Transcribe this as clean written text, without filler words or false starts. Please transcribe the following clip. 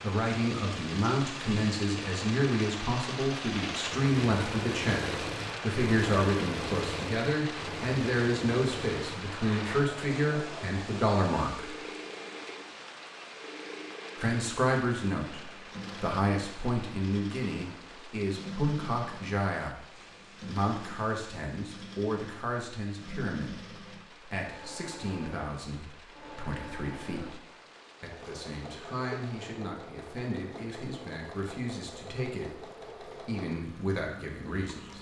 The writing of the amount commences as nearly as possible to the extreme left of the check. The figures are written close together, and there is no space between the first figure and the dollar mark. Transcriber's note: the highest point in New Guinea is Puncak Jaya, Mount Carstens, or the Carstens Pyramid, at 16,023 feet. At the same time, he should not be offended if his bank refuses to take it, even without giving reasons.